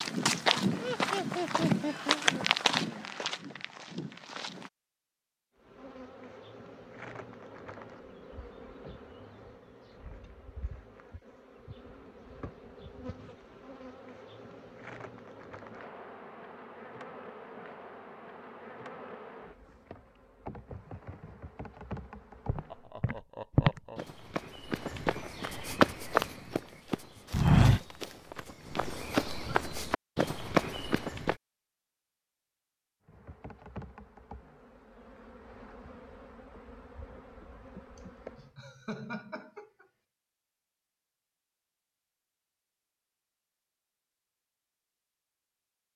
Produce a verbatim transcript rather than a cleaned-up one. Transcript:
(no speech)